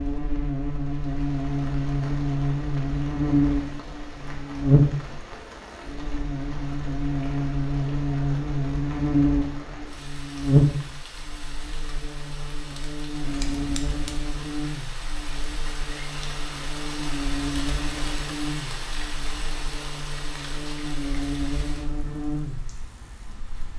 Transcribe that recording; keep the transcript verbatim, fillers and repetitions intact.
(no speech)